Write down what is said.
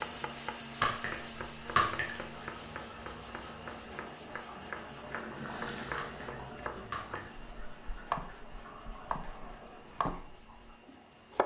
(no speech)